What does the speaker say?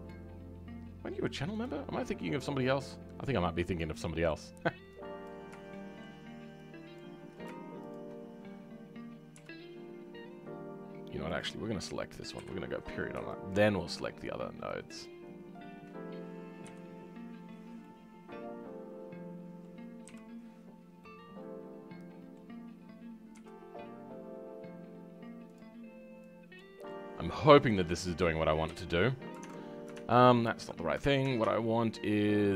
Are you a channel member? Am I thinking of somebody else? I think I might be thinking of somebody else. You know what, actually, we're going to select this one. We're going to go period on that. Then we'll select the other nodes. I'm hoping that this is doing what I want it to do. That's not the right thing. What I want is